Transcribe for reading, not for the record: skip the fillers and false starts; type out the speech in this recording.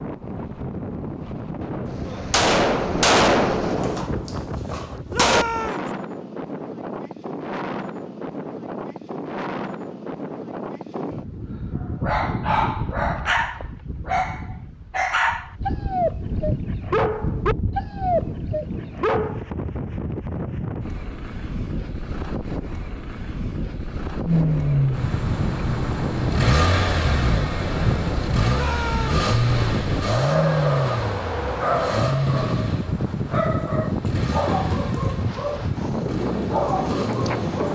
(no speech)